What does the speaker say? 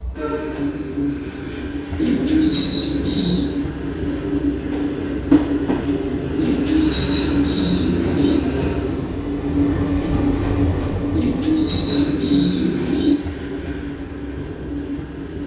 (no speech)